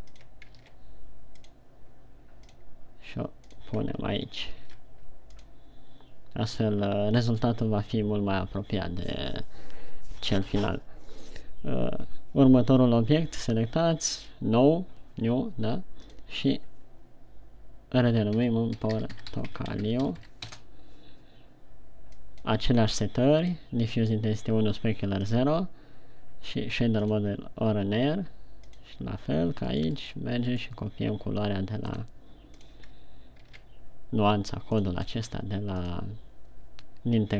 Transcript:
Și o punem aici. Astfel rezultatul va fi mult mai apropiat de cel final. Următorul obiect, selectați, new, da? Și redenumim în portocaliu. Aceleași setări, diffuse intensity 1, specular 0 și shader model orange air. Și la fel ca aici, mergem și copiem culoarea de la nuanța, codul acesta din